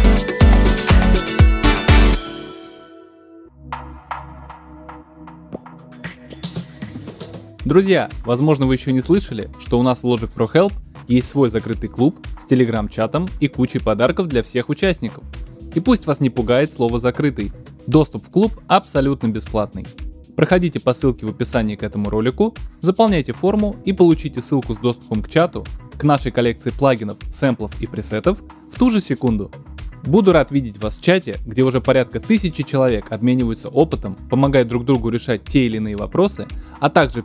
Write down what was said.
Друзья, возможно, вы еще не слышали, что у нас в Logic Pro Help есть свой закрытый клуб с телеграм-чатом и кучей подарков для всех участников. И пусть вас не пугает слово «закрытый», доступ в клуб абсолютно бесплатный. Проходите по ссылке в описании к этому ролику, заполняйте форму и получите ссылку с доступом к чату, к нашей коллекции плагинов, сэмплов и пресетов в ту же секунду. Буду рад видеть вас в чате, где уже порядка 1000 человек обмениваются опытом, помогают друг другу решать те или иные вопросы, а также